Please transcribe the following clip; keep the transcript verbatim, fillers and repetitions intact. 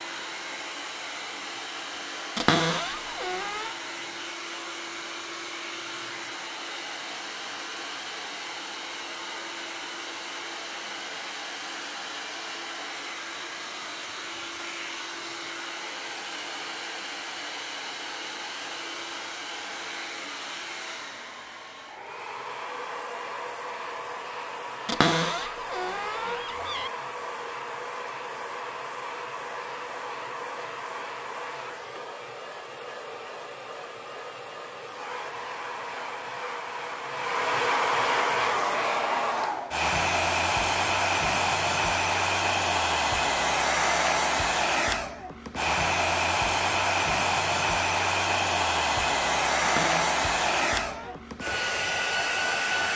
(no speech)